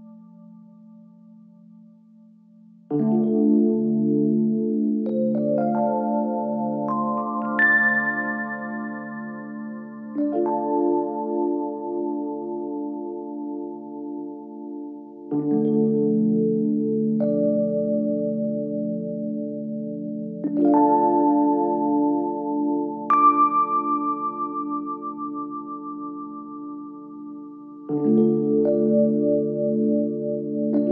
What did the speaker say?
(no speech)